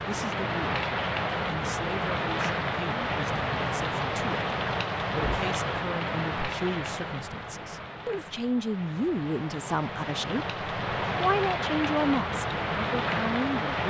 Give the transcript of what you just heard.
This is the rule. In the slave revolution in Haiti was divided Section 2A, but a case occurring under peculiar circumstances. Of changing you into some other shape, why not change your master of your kind and